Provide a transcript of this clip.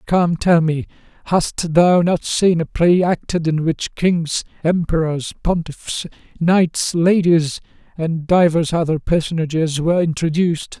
Come, tell me, hast thou not seen a play acted in which kings, emperors, pontiffs, knights, ladies, and divers other personages were introduced?